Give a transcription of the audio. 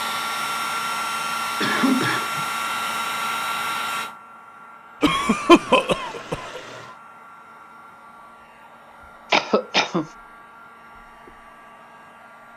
(no speech)